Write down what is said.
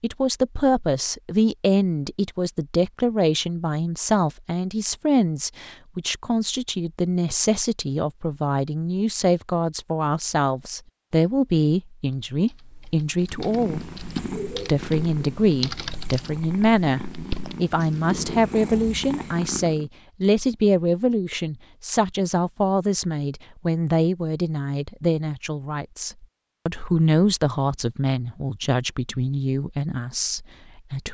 It was the purpose, the end, it was the declaration by himself and his friends, which constitute the necessity of providing new safeguards for ourselves. There will be injury to all, differing in degree, differing in manner. If I must have revolution, I say, let it be a revolution such as our fathers made when they were denied their natural rights. God, who knows the hearts of men, will judge between you and us. At